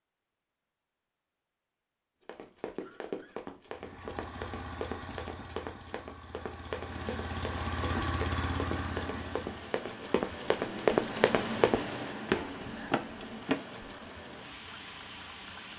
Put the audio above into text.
(no speech)